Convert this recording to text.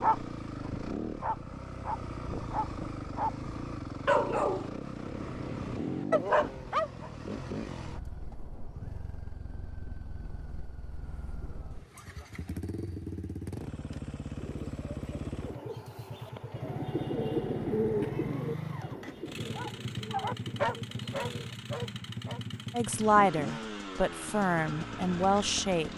Legs lighter, but firm and well-shaped.